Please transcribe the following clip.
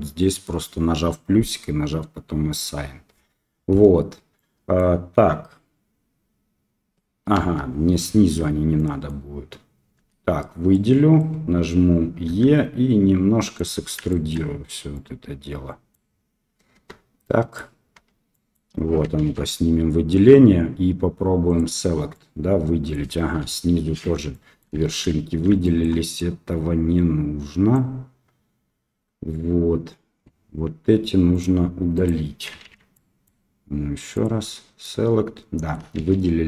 здесь просто нажав плюсик и нажав потом assign. Вот. Так. Ага, мне снизу они не надо будет. Так, выделю, нажму E и немножко сэкструдирую все вот это дело. Так. Вот, ну-ка снимем выделение и попробуем select, да, выделить. Ага, снизу тоже вершинки выделились, этого не нужно. Вот. Вот эти нужно удалить. Ну, еще раз select, да, выделили.